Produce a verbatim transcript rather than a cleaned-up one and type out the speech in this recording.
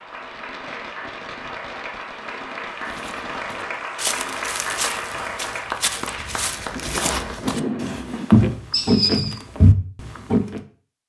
(no speech)